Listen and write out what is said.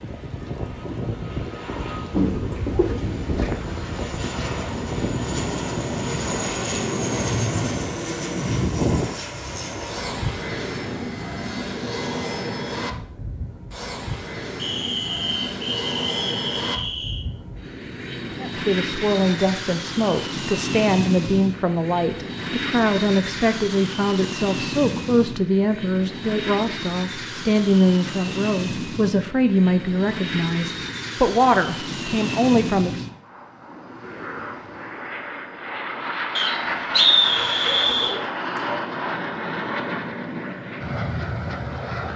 Through the swirling dust and smoke to stand in the beam from the light. The crowd unexpectedly found itself so close to the Emperor that Rostov, standing in the front row, was afraid he might be recognized. But water came only from the...